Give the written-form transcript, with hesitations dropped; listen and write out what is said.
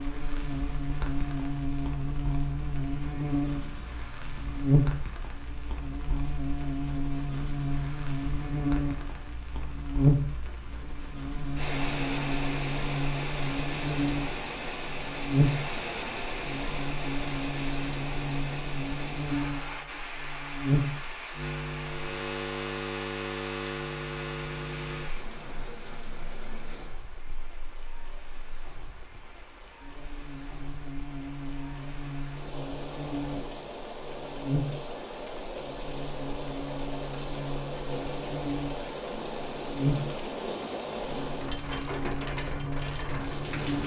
(no speech)